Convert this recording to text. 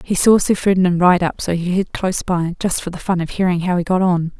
He saw Siffred and Ride Up, so he hid close by, just for the fun of hearing how he got on.